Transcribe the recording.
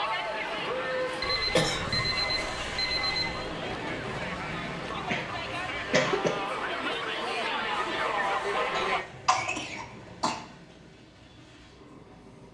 (no speech)